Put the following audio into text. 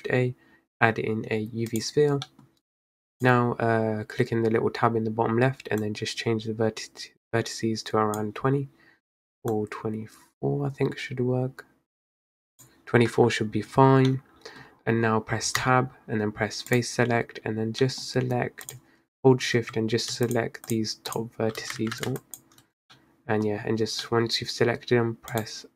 Shift-A, add in a UV sphere. Now click in the little tab in the bottom left and then just change the vertices to around 20 or 24, I think should work. 24 should be fine. And now press tab and then press face select and then just select, hold shift and just select these top vertices. And yeah, and just once you've selected them, press